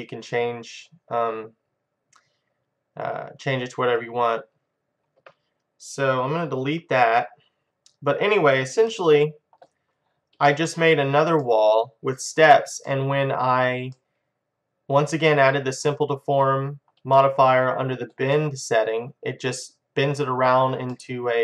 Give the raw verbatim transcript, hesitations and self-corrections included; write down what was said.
you can change um, uh, change it to whatever you want. So I'm going to delete that. But anyway, essentially, I just made another wall with steps, and when I once again added the simple to form modifier under the bend setting, it just bends it around into a